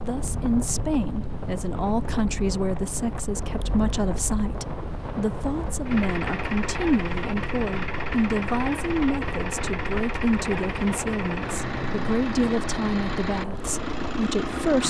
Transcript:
Thus, in Spain, as in all countries where the sex is kept much out of sight, the thoughts of men are continually employed in devising methods to break into their concealments. A great deal of time at the baths, which at first